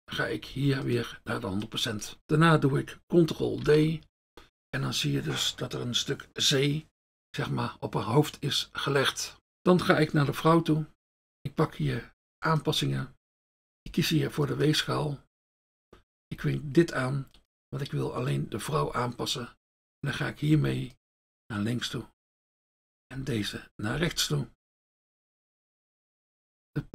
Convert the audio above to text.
ga ik hier weer naar de 100%. Daarna doe ik Ctrl-D en dan zie je dus dat er een stuk zee, zeg maar, op haar hoofd is gelegd. Dan ga ik naar de vrouw toe. Ik pak hier aanpassingen. Ik kies hier voor de weegschaal. Ik wink dit aan, want ik wil alleen de vrouw aanpassen. En dan ga ik hiermee naar links toe. En deze naar rechts toe.